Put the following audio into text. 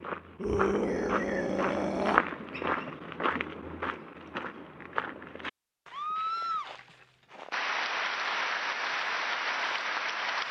(no speech)